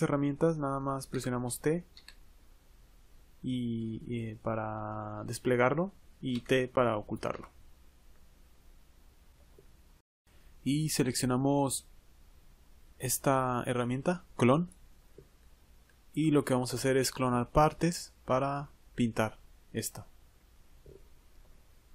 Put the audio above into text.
herramientas nada más presionamos T y para desplegarlo y T para ocultarlo. Y seleccionamos esta herramienta, clon, y lo que vamos a hacer es clonar partes para pintar esta.